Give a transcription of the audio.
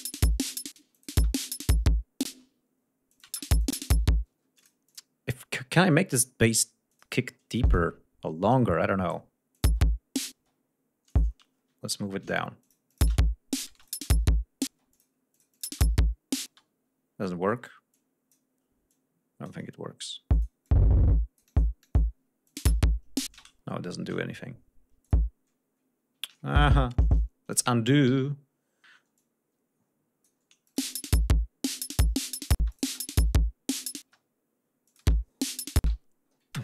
Can I make this bass kick deeper or longer? I don't know. Let's move it down. Doesn't work. I don't think it works. No, it doesn't do anything. Let's undo.